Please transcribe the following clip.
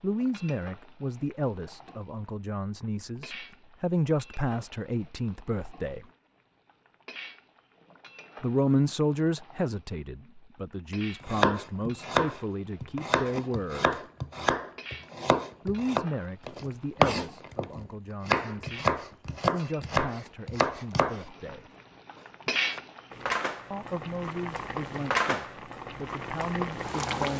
Louise Merrick was the eldest of Uncle John's nieces, having just passed her 18th birthday. The Roman soldiers hesitated, but the Jews promised most faithfully to keep their word. Louise Merrick was the eldest of Uncle John's nieces, having just passed her 18th birthday. The law of Moses was like that, but the Talmud is called